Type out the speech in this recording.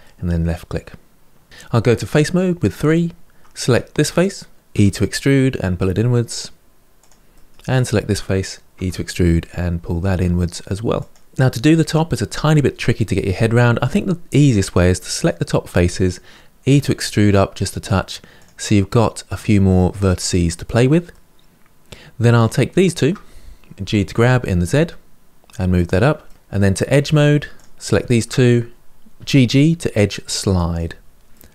and then left click. I'll go to face mode with 3, select this face, E to extrude and pull it inwards, and select this face, E to extrude and pull that inwards as well. Now to do the top, it's a tiny bit tricky to get your head around. I think the easiest way is to select the top faces, E to extrude up just a touch, so you've got a few more vertices to play with. Then I'll take these two, G to grab in the Z, and move that up. And then to edge mode, select these two, GG to edge slide.